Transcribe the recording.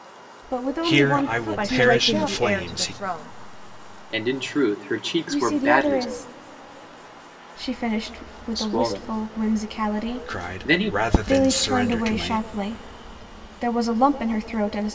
But with only here I will perish in the flames. And in truth, her cheeks were badly... She finished with a wistful whimsicality. Cried, then he rather than surrender to me. There was a lump in her throat and a